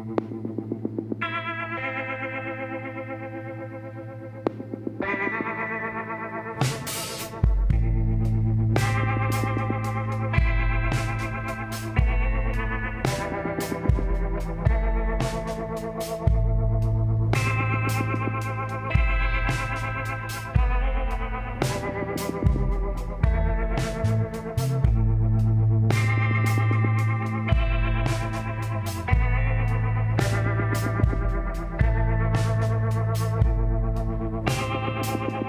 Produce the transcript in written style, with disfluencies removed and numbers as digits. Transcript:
(no speech)